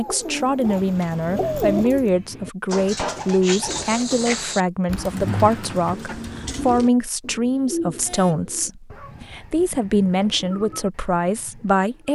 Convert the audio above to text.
extraordinary manner by myriads of great, loose, angular fragments of the quartz rock, forming streams of stones. These have been mentioned with surprise by